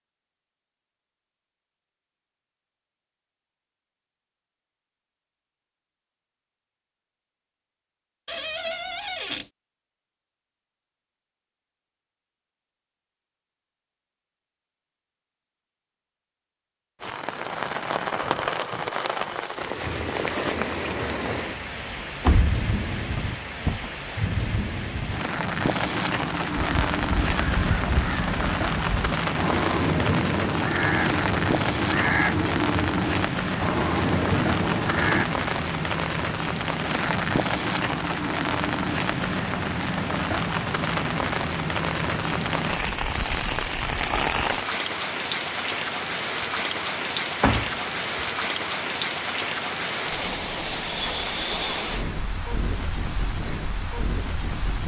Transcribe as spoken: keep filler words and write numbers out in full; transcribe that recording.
(no speech)